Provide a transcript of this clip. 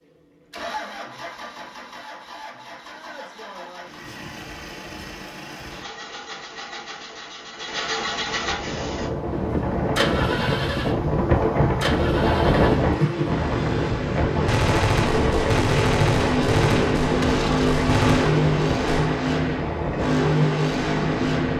(no speech)